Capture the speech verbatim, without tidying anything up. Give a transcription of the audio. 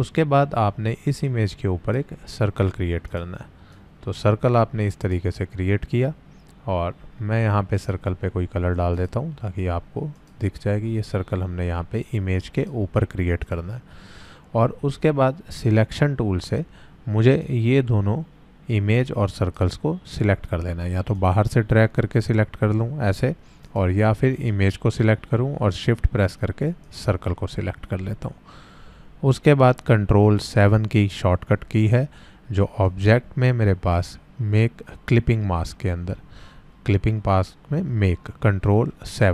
उसके बाद आपने इस इमेज के ऊपर एक सर्कल क्रिएट करना है। तो सर्कल आपने इस तरीके से क्रिएट किया और मैं यहाँ पे सर्कल पे कोई कलर डाल देता हूँ ताकि आपको दिख जाएगी ये सर्कल हमने यहाँ पे इमेज के ऊपर क्रिएट करना है। और उसके बाद सिलेक्शन टूल से मुझे ये दोनों इमेज और सर्कल्स को सिलेक्ट कर लेना है। या तो बाहर से ड्रैग करके सिलेक्ट कर लूँ ऐसे, और या फिर इमेज को सिलेक्ट करूँ और शिफ्ट प्रेस करके सर्कल को सिलेक्ट कर लेता हूँ। उसके बाद कंट्रोल सेवन की शॉर्टकट की है जो ऑब्जेक्ट में मेरे पास मेक क्लिपिंग मास्क के अंदर क्लिपिंग मास्क में मेक कंट्रोल सेवन